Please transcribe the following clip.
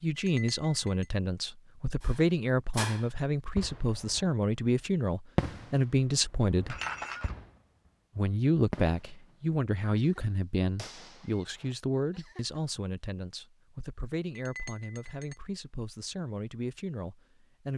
Eugene is also in attendance, with a pervading air upon him of having presupposed the ceremony to be a funeral, and of being disappointed. When you look back, you wonder how you can have been. You'll excuse the word? Is also in attendance, with a pervading air upon him of having presupposed the ceremony to be a funeral,